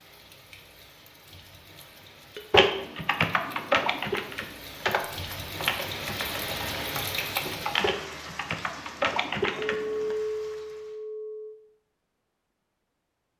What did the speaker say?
(no speech)